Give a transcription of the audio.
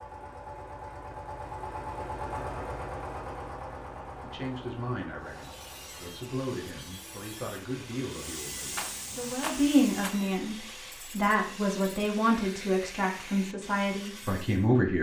He changed his mind, I reckon. It's a blow to him, for he thought a good deal of the old lady. The well-being of man. That was what they wanted to extract from society. If I came over here